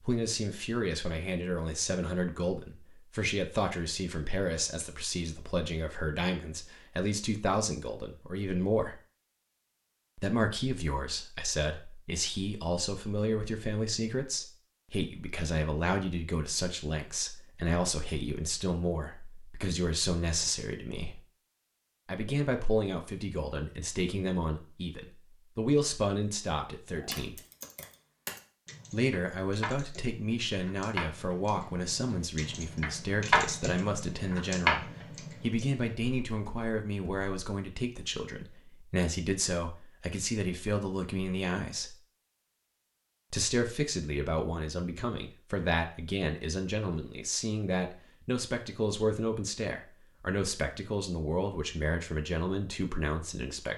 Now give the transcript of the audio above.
Polina seemed furious when I handed her only 700 gulden, for she had thought to receive from Paris, as the proceeds of the pledging of her diamonds, at least 2,000 gulden, or even more. "That Marquis of yours," I said, "is he also familiar with your family secrets? Hate you because I have allowed you to go to such lengths, and I also hate you, and still more, because you are so necessary to me." I began by pulling out 50 gulden and staking them on even. The wheel spun and stopped at 13. Later, I was about to take Misha and Nadia for a walk when a summons reached me from the staircase that I must attend the general. He began by deigning to inquire of me where I was going to take the children, and as he did so, I could see that he failed to look me in the eyes. To stare fixedly about one is unbecoming, for that, again, is ungentlemanly, seeing that no spectacle is worth an open stare. Are no spectacles in the world which merit from a gentleman too pronounced an inspection?